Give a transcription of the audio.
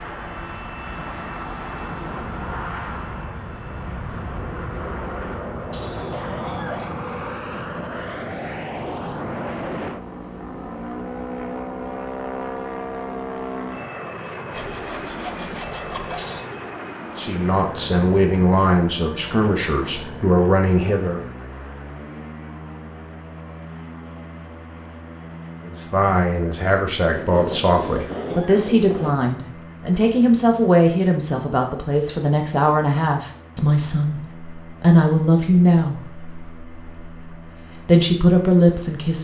See knots and waving lines of skirmishers who are running hither. His thigh and his haversack bobbed softly. But this he declined, and taking himself away, hid himself about the place for the next hour and a half. My son, and I will love you now. Then she put up her lips and kissed